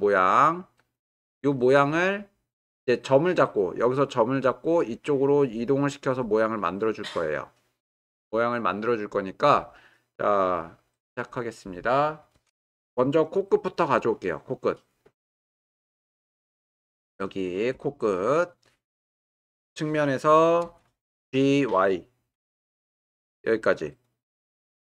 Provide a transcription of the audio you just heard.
모양. 이 모양을 이제 점을 잡고 여기서 점을 잡고 이쪽으로 이동을 시켜서 모양을 만들어 줄 거예요. 모양을 만들어 줄 거니까 자 시작하겠습니다. 먼저 코끝부터 가져올게요. 코끝. 여기 코끝 측면에서 GY 여기까지